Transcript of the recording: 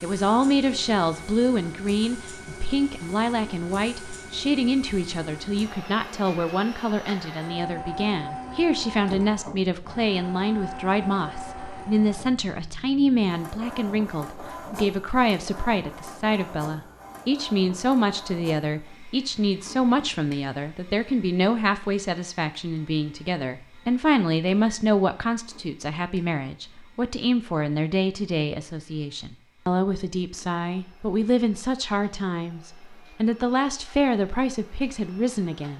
It was all made of shells, blue and green, and pink and lilac and white, shading into each other till you could not tell where one color ended and the other began. Here she found a nest made of clay and lined with dried moss, and in the center a tiny man, black and wrinkled, who gave a cry of surprise at the sight of Bella. Each means so much to the other, each needs so much from the other, that there can be no halfway satisfaction in being together. And finally, they must know what constitutes a happy marriage, what to aim for in their day-to-day association. Bella with a deep sigh, but we live in such hard times, and at the last fair the price of pigs had risen again.